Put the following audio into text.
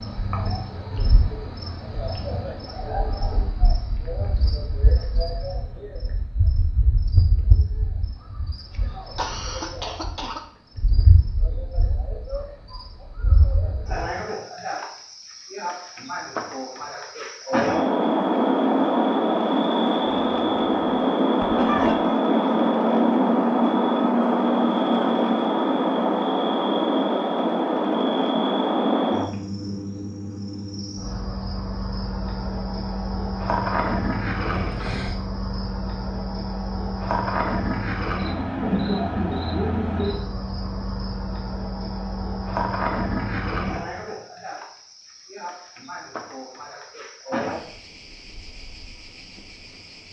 (no speech)